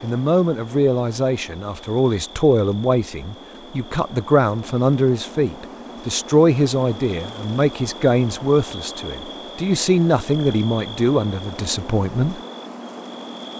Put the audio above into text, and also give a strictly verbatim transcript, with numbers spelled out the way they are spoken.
In the moment of realization, after all his toil and waiting, you cut the ground from under his feet, destroy his idea and make his gains worthless to him. Do you see nothing that he might do under the disappointment?